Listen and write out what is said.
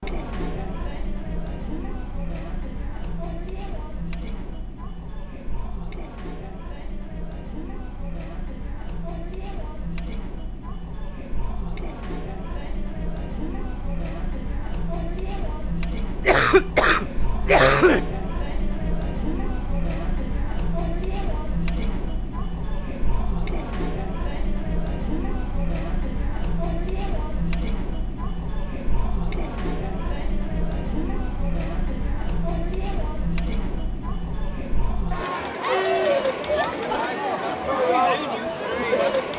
(no speech)